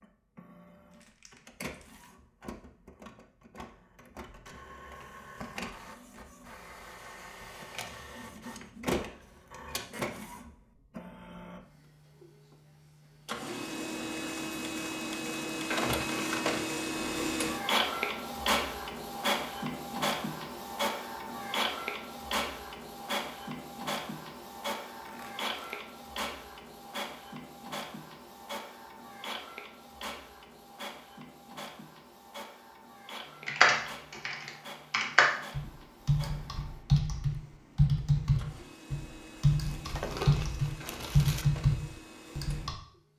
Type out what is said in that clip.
(no speech)